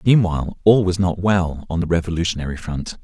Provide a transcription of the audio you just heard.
Meanwhile, all was not well on the revolutionary front.